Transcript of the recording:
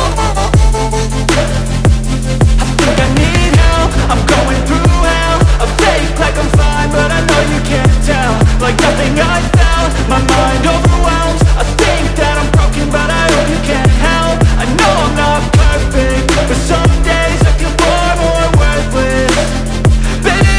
(no speech)